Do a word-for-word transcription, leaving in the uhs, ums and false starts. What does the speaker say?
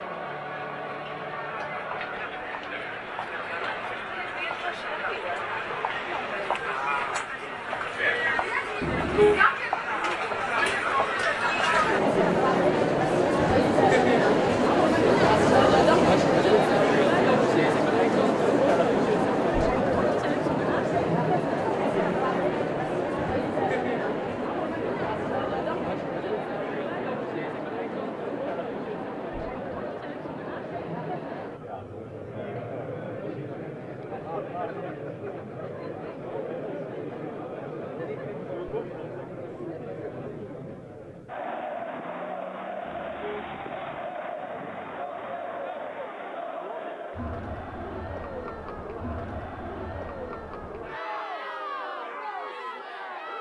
(no speech)